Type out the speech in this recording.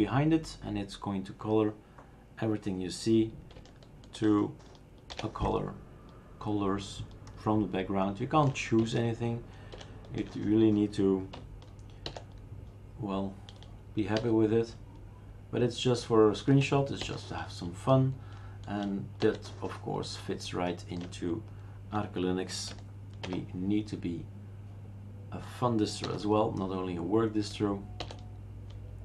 behind it, and it's going to color everything you see to a colors from the background. You can't choose anything. You really need to, well, be happy with it. But it's just for a screenshot, it's just to have some fun, and that of course fits right into Arch Linux. We need to be a fun distro as well, not only a work distro.